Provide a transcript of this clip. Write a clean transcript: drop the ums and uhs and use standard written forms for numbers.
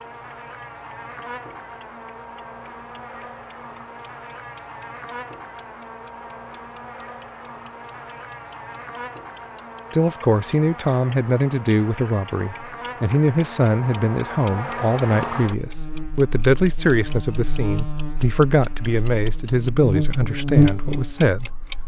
Still, of course, he knew Tom had nothing to do with the robbery, and he knew his son had been at home all the night previous. With the deadly seriousness of the scene, he forgot to be amazed at his ability to understand what was said,